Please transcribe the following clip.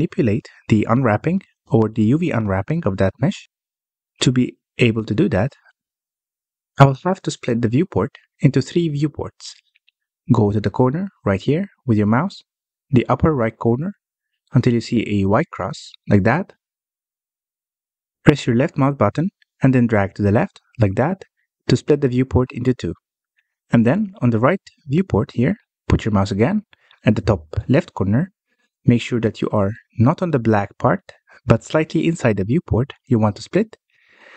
manipulate the unwrapping or the UV unwrapping of that mesh. To be able to do that, I will have to split the viewport into 3 viewports. Go to the corner right here with your mouse, the upper right corner, until you see a white cross, like that. Press your left mouse button and then drag to the left, like that, to split the viewport into 2. And then on the right viewport here, put your mouse again at the top left corner. Make sure that you are not on the black part, but slightly inside the viewport you want to split.